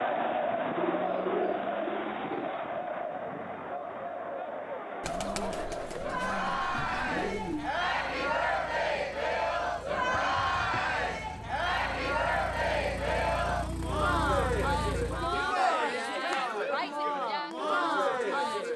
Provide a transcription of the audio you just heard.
(no speech)